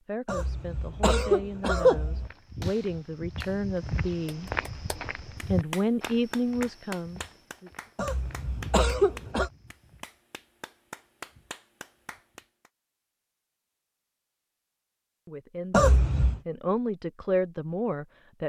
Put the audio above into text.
Ferko spent the whole day in the meadows, waiting the return of the bee. And when evening was come, with envy, and only declared the more that